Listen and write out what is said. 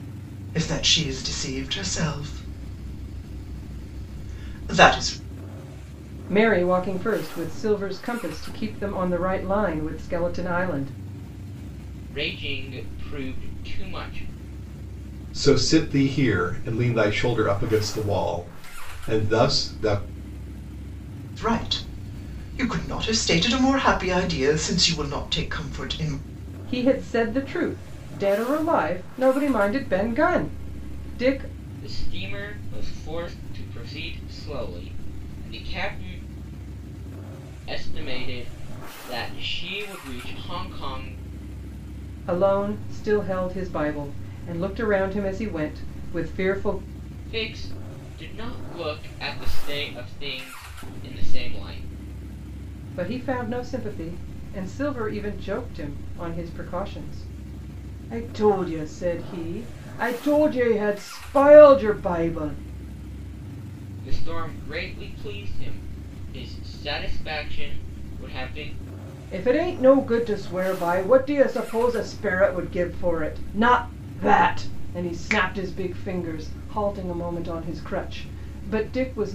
is that she is deceived herself. That is... Mary walking first with Silver's compass to keep them on the right line with Skeleton Island. Raging proved too much. So sit thee here, and lean thy shoulder up against the wall, and thus thou... Right. You could not have stated a more happy idea, since you will not take comfort in... He had said the truth. Dead or alive, nobody minded Ben Gunn. Dick... The steamer was forced to proceed slowly, and the captain estimated that she would reach Hong Kong. Alone, still held his Bible, and looked around him as he went, with fearful... Fix did not look at the state of things in the same light. But he found no sympathy, and Silver even joked him on his precautions. I told you, said he. I told you had spoiled your Bible. The storm greatly pleased him. His satisfaction would have been... If it ain't no good to swear by, what do you suppose a spirit would give for it? Not that! And he snapped his big fingers, halting a moment on his crutch. But Dick was